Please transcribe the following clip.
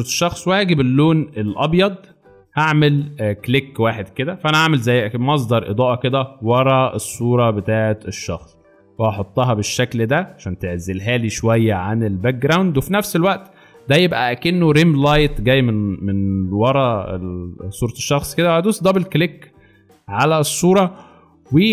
الشخص وهاجي باللون الابيض هعمل كليك واحد كده، فانا هعمل زي مصدر اضاءه كده ورا الصوره بتاعه الشخص وهحطها بالشكل ده عشان تعزلها لي شويه عن الباك جراوند، وفي نفس الوقت ده يبقى اكنه ريم لايت جاي من ورا صوره الشخص كده. هدوس دبل كليك على الصوره